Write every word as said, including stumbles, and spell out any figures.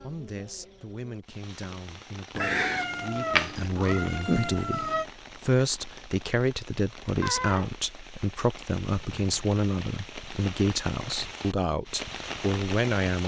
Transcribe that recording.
On this, the women came down in a group, weeping and wailing bitterly. First, they carried the dead bodies out and propped them up against one another in the gatehouse, called out, "For when I am